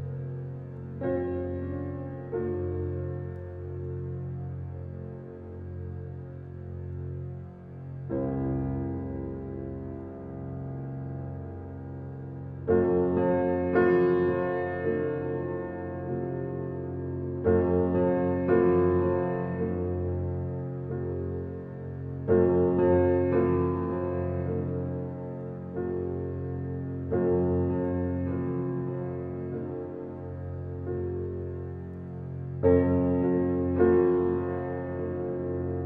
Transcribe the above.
(no speech)